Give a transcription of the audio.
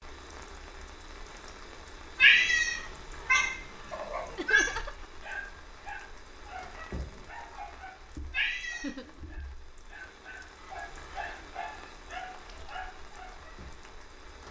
(no speech)